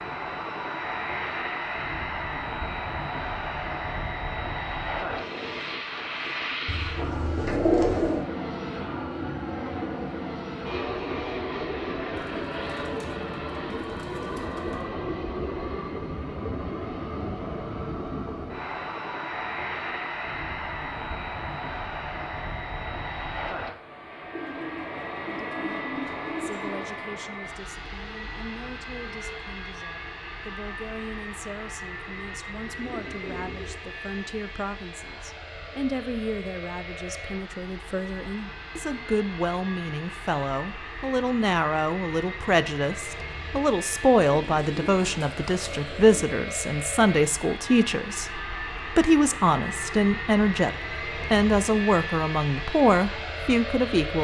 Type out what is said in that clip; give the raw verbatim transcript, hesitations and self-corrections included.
Education was disappointing, and military discipline dissolved. The Bulgarian and Saracen commenced once more to ravage the frontier provinces, and every year their ravages penetrated further in. He's a good, well-meaning fellow, a little narrow, a little prejudiced, a little spoiled by the devotion of the district visitors and Sunday school teachers. But he was honest and energetic, and as a worker among the poor, few could have equaled